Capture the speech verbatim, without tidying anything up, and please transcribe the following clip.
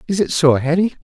Is it so, Harry?